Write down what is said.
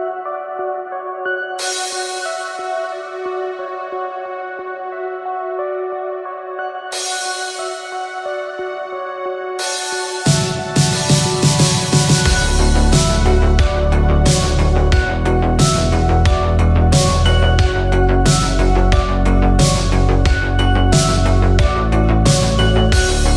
(no speech)